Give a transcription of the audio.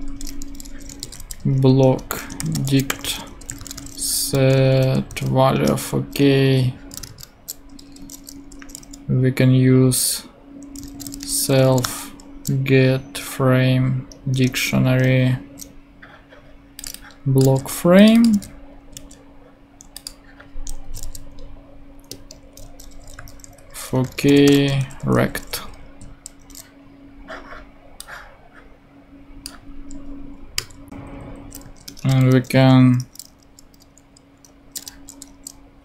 block dict set value of OK. We can use self get frame dictionary block frame. For K rect. And we can